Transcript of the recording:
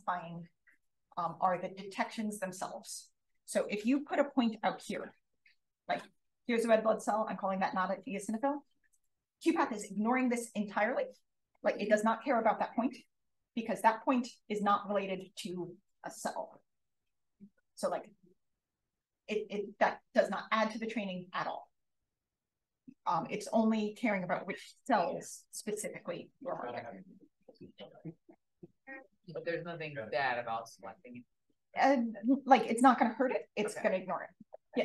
find are the detections themselves. So if you put a point out here, like here's a red blood cell, I'm calling that not an eosinophil. QPath is ignoring this entirely. Like it does not care about that point because that point is not related to a cell. So like that does not add to the training at all. It's only caring about which cells specifically you're marking. But there's nothing bad about selecting it. Like it's not going to hurt it. It's going to ignore it.